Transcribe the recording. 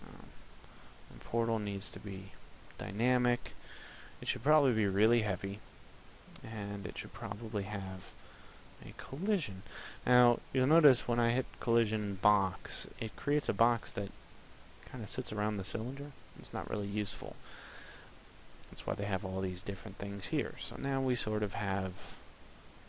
The portal needs to be dynamic. It should probably be really heavy, and it should probably have a collision. Now, you'll notice when I hit collision box, it creates a box that kind of sits around the cylinder. It's not really useful. That's why they have all these different things here. So now we sort of have